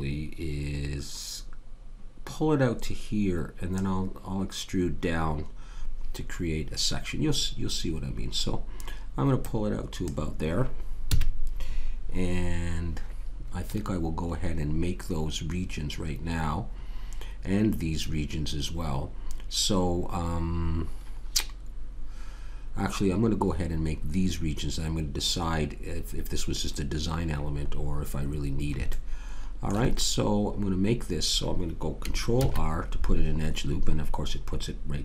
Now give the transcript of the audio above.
is pull it out to here, and then I'll extrude down to create a section. You'll see what I mean. So I'm going to pull it out to about there, and I think I will go ahead and make those regions right now, and these regions as well. So actually I'm going to go ahead and make these regions, and I'm going to decide if this was just a design element or if I really need it. Alright, so I'm going to make this, so I'm going to go Control R to put it in edge loop, and of course it puts it right